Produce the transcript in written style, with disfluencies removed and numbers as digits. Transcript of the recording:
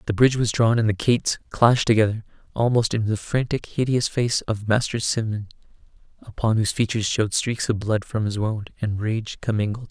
The bridge was drawn and the gates clashed together, almost into the frantic, hideous face of Master Simon, upon whose features showed streaks of blood from his wound and rage commingled.